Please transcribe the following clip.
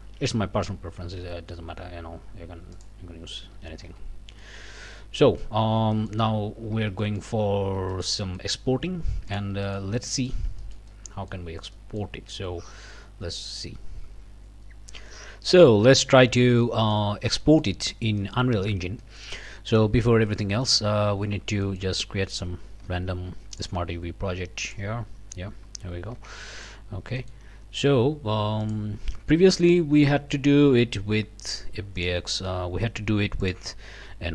It's my personal preferences. It doesn't matter, you know, you can use anything. So now we're going for some exporting, and let's see how can we export it. So let's see. So let's try to export it in Unreal Engine. So before everything else, we need to just create some random Smart UV project here. Yeah, there we go. Okay, so previously we had to do it with FBX. We had to do it with